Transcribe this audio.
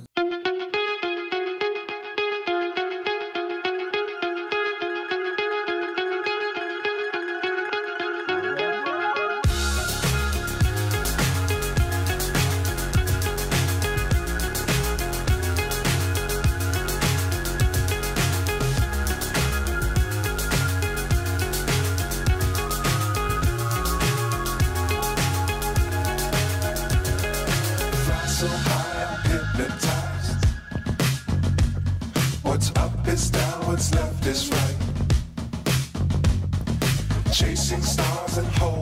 What's left is right. Chasing stars and hope.